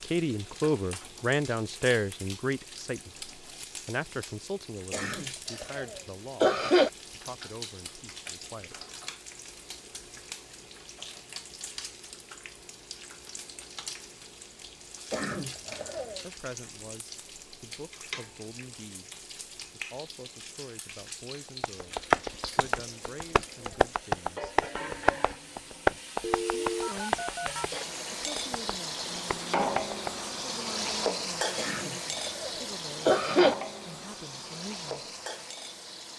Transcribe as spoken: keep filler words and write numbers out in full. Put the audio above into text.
Katie and Clover ran downstairs in great excitement, and after consulting a little, retired to the loft to talk it over in peace and quiet. Her present was the Book of Golden Deeds, with all sorts of stories about boys and girls who had done brave and good things.